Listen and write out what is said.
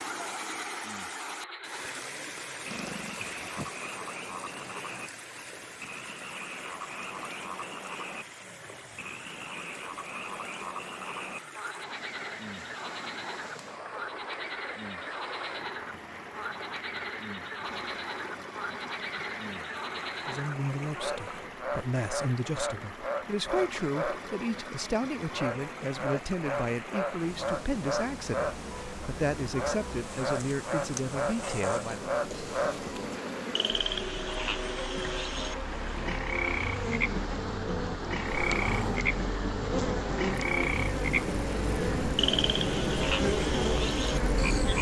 Resembling the lobster, but less indigestible. It is quite true that each astounding achievement has been attended by an equally stupendous accident, but that is accepted as a mere incidental detail by